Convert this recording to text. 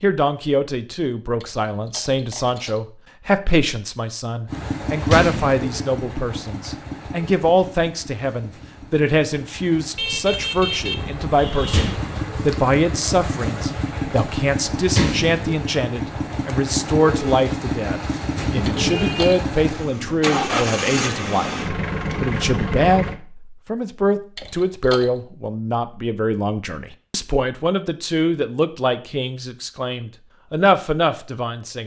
Here Don Quixote too broke silence, saying to Sancho, "Have patience, my son, and gratify these noble persons, and give all thanks to heaven that it has infused such virtue into thy person, that by its sufferings thou canst disenchant the enchanted and restore to life the dead. If it should be good, faithful, and true, it will have ages of life. But if it should be bad, from its birth to its burial will not be a very long journey." At this point, one of the two that looked like kings exclaimed, "Enough, enough, divine singer.